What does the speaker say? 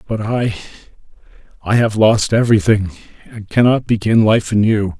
But I have lost everything and cannot begin life anew.